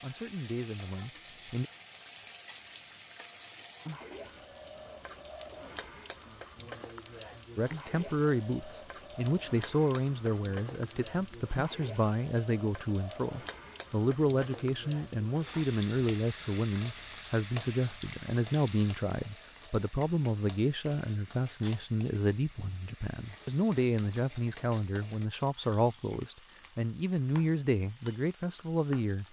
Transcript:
On certain days in the month, erect temporary booths, in which they so arrange their wares as to tempt the passers-by as they go to and fro. A liberal education and more freedom in early life for women has been suggested, and is now being tried. But the problem of the geisha and her fascination is a deep one in Japan. There is no day in the Japanese calendar when the shops are all closed, and even New Year's Day, the great festival of the year,